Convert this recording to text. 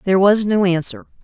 There was no answer.